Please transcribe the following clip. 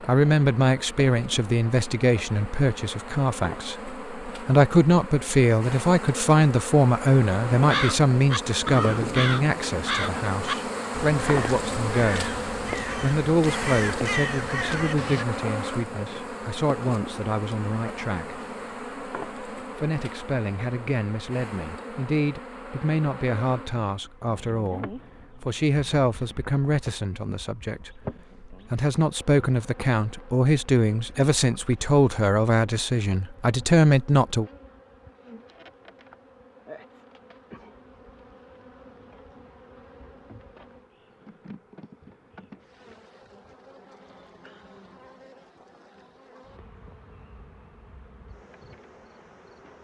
I remembered my experience of the investigation and purchase of Carfax, and I could not but feel that if I could find the former owner, there might be some means discovered of gaining access to the house. Renfield watched them go. When the door was closed, he said with considerable dignity and sweetness, I saw at once that I was on the right track. Phonetic spelling had again misled me. Indeed, it may not be a hard task, after all, for she herself has become reticent on the subject, and has not spoken of the Count or his doings ever since we told her of our decision. I determined not to.